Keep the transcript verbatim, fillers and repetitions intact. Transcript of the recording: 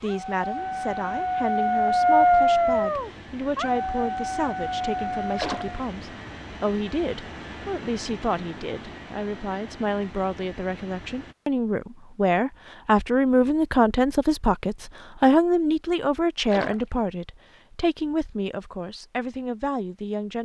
"These, madam," said I, handing her a small plush bag, into which I had poured the salvage taken from my sticky palms. "Oh, he did? Or at least he thought he did," I replied, smiling broadly at the recollection. "Dining room, where, after removing the contents of his pockets, I hung them neatly over a chair and departed, taking with me, of course, everything of value the young gentleman